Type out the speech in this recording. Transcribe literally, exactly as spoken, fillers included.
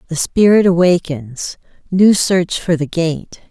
The spirit awakens, new search for the gate.